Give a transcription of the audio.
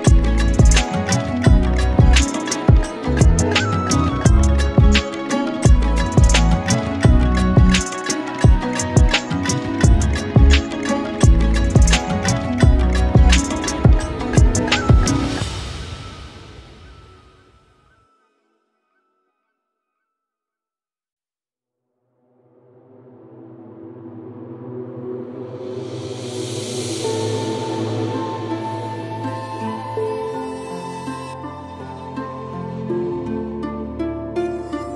(no speech)